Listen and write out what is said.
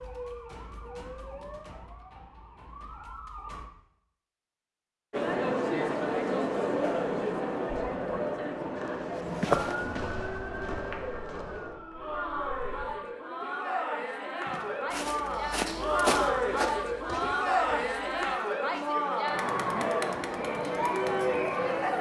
(no speech)